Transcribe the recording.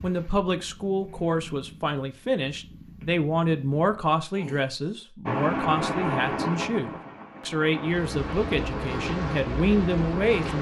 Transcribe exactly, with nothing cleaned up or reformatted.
When the public school course was finally finished, they wanted more costly dresses, more costly hats and shoes. Six or eight years of book education had weaned them away from